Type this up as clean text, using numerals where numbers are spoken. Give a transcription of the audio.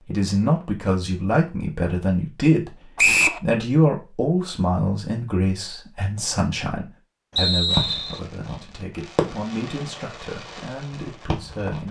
It is not because you like me better than you did that you are all smiles and grace and sunshine. I have no right, however, to take it upon me to instruct her, and it puts her in